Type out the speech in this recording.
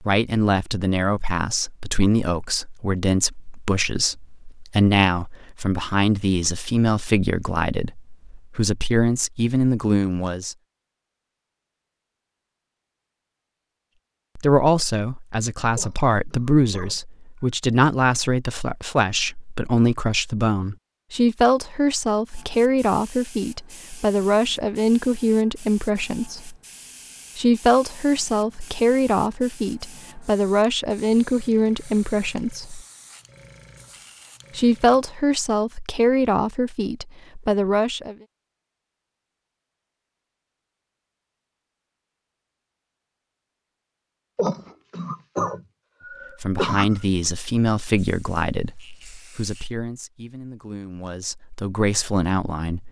Right and left of the narrow pass between the oaks were dense bushes, and now, from behind these, a female figure glided, whose appearance, even in the gloom, was... There were also, as a class apart, the bruisers, which did not lacerate the flesh, but only crushed the bone. She felt herself carried off her feet by the rush of incoherent impressions. She felt herself carried off her feet by the rush of incoherent impressions. She felt herself carried off her feet by the rush of... From behind these, a female figure glided, whose appearance, even in the gloom, was, though graceful in outline,